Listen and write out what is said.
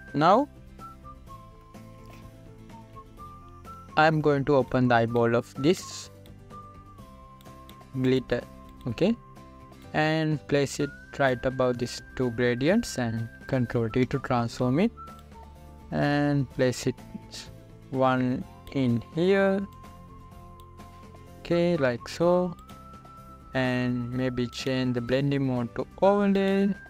Now I am going to open the eyeball of this glitter, okay, and place it right above these two gradients and Ctrl T to transform it, and place it one in here, okay, like so, and maybe change the blending mode to overlay